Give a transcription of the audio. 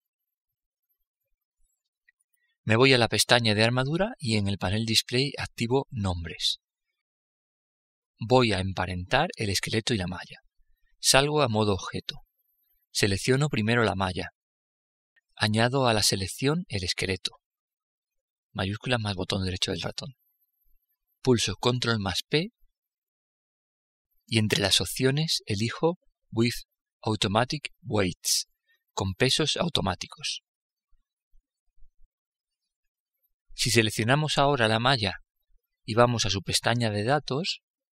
Me voy a la pestaña de armadura y en el panel display activo nombres. Voy a emparentar el esqueleto y la malla. Salgo a modo objeto. Selecciono primero la malla. Añado a la selección el esqueleto. Mayúscula más botón derecho del ratón. Pulso Control más P y entre las opciones elijo With Automatic Weights, con pesos automáticos. Si seleccionamos ahora la malla y vamos a su pestaña de datos,